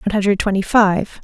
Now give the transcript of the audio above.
125